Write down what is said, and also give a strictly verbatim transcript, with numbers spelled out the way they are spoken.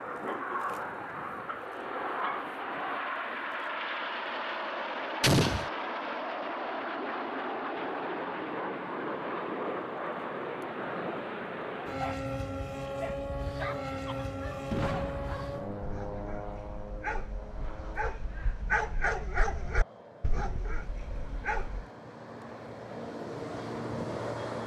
(no speech)